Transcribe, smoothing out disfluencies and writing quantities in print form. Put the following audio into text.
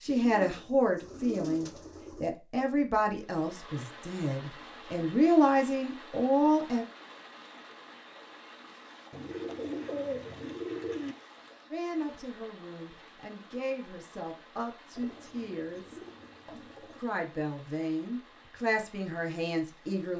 She had a horrid feeling that everybody else was dead, and realizing all at ran up to her room and gave herself up to tears. Cried Belvane, clasping her hands eagerly.